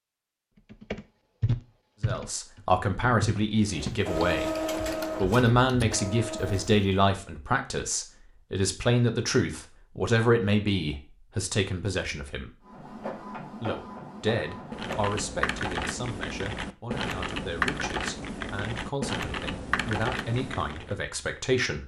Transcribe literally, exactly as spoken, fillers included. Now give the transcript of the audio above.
Else are comparatively easy to give away. But when a man makes a gift of his daily life and practice, it is plain that the truth, whatever it may be, has taken possession of him. Lo, dead are respected in some measure on account of their riches, and consequently without any kind of expectation.